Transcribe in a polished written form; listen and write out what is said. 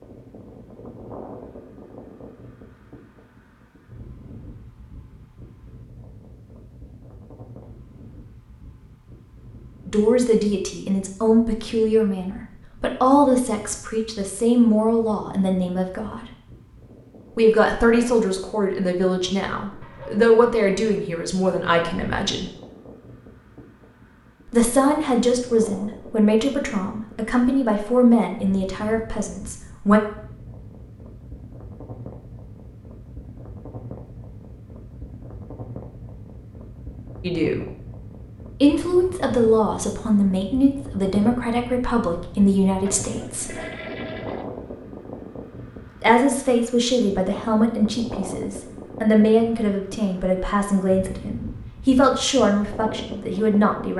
adores the deity in its own peculiar manner, but all the sects preach the same moral law in the name of God. We've got 30 soldiers quartered in the village now, though what they are doing here is more than I can imagine. The sun had just risen when Major Bertram, accompanied by 4 men in the attire of peasants, went You do. Influence of the laws upon the maintenance of the Democratic Republic in the United States. As his face was shaded by the helmet and cheek pieces, and the man could have obtained but a passing glance at him, he felt sure on reflection that he would not be